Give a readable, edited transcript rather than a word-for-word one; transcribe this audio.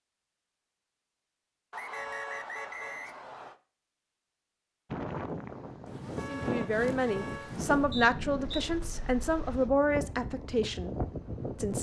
Seem to be very many, some of natural deficience and some of laborious affectation. It's insane.